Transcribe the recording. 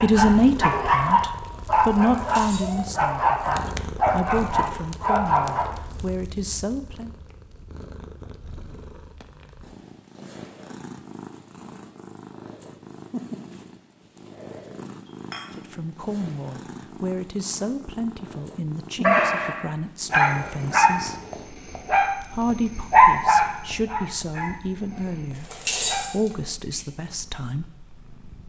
It is a native plant, but not found in this neighbourhood. I brought it from Cornwall, where it is so plentiful. In the chinks of the granite stone fences. Hardy poppies should be sown even earlier. August is the best time.